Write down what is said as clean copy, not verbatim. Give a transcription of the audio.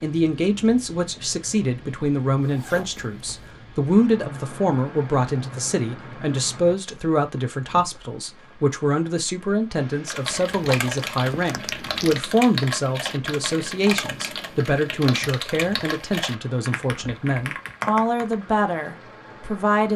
In the engagements which succeeded between the Roman and French troops, the wounded of the former were brought into the city and disposed throughout the different hospitals, which were under the superintendence of several ladies of high rank, who had formed themselves into associations, the better to ensure care and attention to those unfortunate men. Smaller the better, provided